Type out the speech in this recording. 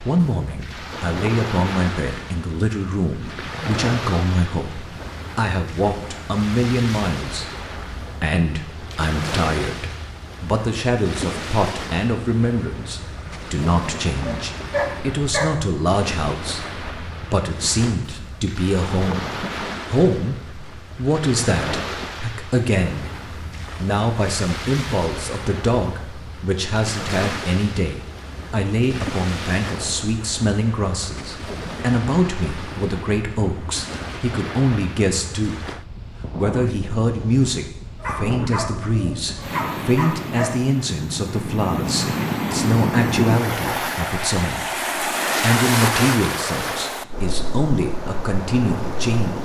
One morning, I lay upon my bed in the little room which I call my home. I have walked 1,000,000 miles and I'm tired, but the shadows of thought and of remembrance do not change. It was not a large house, but it seemed to be a home. Home? What is that? Again, now by some impulse of the dog, which hasn't had any day, I lay upon a bank of sweet-smelling grasses, and about me were the great oaks. He could only guess too, whether he heard music, faint as the breeze, faint as the incense of the flowers. It's no actuality of its own, and in material sense is only a continual change.